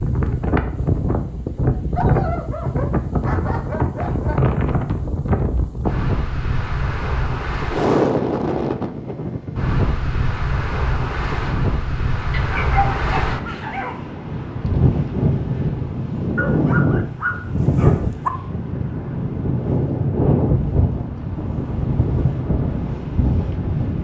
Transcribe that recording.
(no speech)